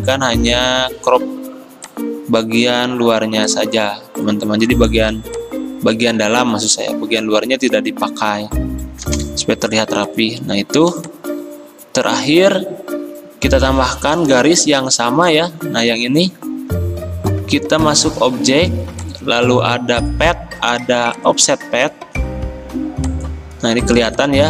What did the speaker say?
menggunakan hanya crop bagian luarnya saja teman-teman. Jadi bagian dalam maksud saya, bagian luarnya tidak dipakai supaya terlihat rapi. Nah itu terakhir kita tambahkan garis yang sama ya. Nah yang ini kita masuk objek, lalu ada pad, ada offset pad. Nah ini kelihatan ya,